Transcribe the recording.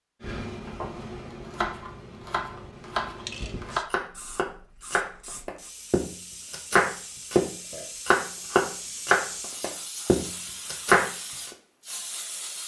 (no speech)